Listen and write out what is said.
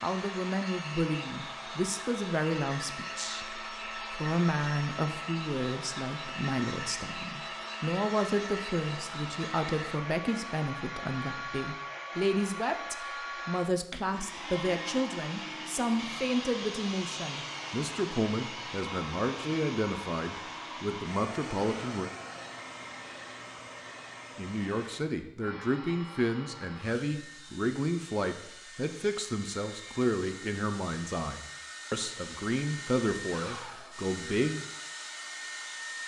How the woman would bully you. This was a very long speech for a man of few words like my Lord Stanley. Nor was it the first which he uttered for Becky's benefit on that day. Ladies wept, mothers clasped their children, some fainted with emotion. Mr. Pullman has been largely identified with the metropolitan ring in New York City. Their drooping fins and heavy, wriggling flight had fixed themselves clearly in her mind's eye. Of green feather foil go big